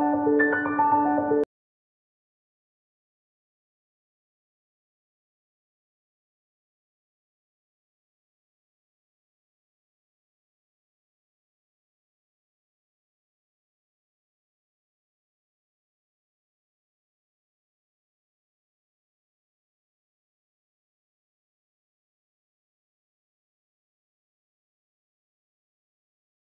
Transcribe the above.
(no speech)